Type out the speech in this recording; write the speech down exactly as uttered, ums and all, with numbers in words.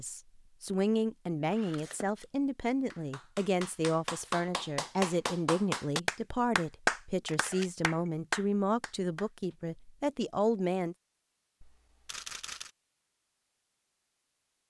swinging and banging itself independently against the office furniture as it indignantly departed. Pitcher seized a moment to remark to the bookkeeper that the old man